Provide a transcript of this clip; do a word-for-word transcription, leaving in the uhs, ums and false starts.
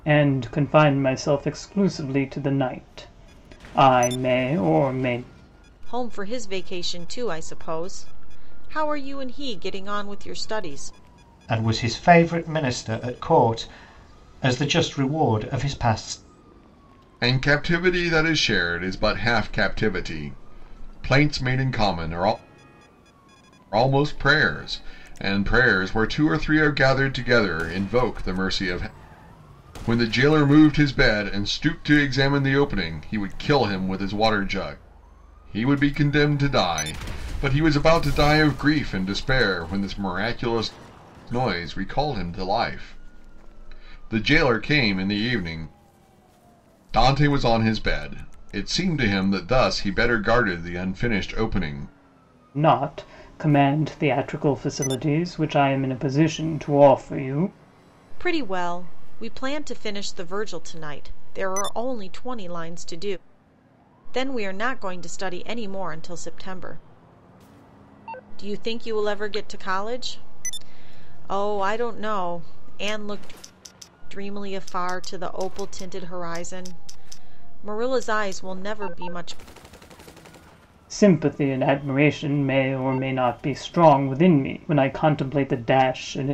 and confine myself exclusively to the night. I may or may... Home for his vacation too, I suppose. How are you and he getting on with your studies? And was his favourite minister at court, as the just reward of his past. And captivity that is shared is but half captivity. Plaints made in common are, al are almost prayers, and prayers where two or three are gathered together invoke the mercy of heaven. When the jailer moved his bed and stooped to examine the opening, he would kill him with his water jug. He would be condemned to die, but he was about to die of grief and despair when this miraculous noise recalled him to life. The jailer came in the evening. Dante was on his bed. It seemed to him that thus he better guarded the unfinished opening. Not command theatrical facilities which I am in a position to offer you. Pretty well. We plan to finish the Virgil tonight. There are only twenty lines to do. Then we are not going to study any more until September. Do you think you will ever get to college? Oh, I don't know. Anne looked dreamily afar to the opal-tinted horizon. Marilla's eyes will never be much... Sympathy and admiration may or may not be strong within me when I contemplate the dash and